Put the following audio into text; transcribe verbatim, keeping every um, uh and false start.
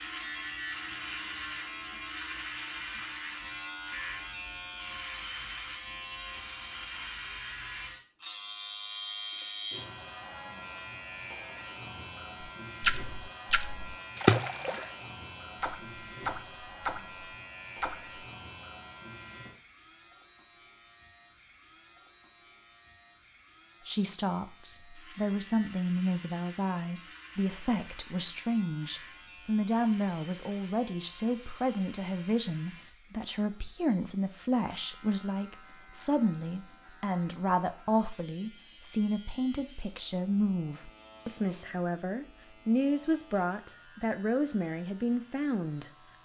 She stopped. There was something in Isabel's eyes. The effect was strange, for Madame Behl was already so present to her vision that her appearance in the flesh was like suddenly, and rather awfully, seeing a painted picture move. Christmas, however, news was brought that Rosemary had been found.